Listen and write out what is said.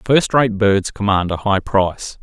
First-rate birds command a high price.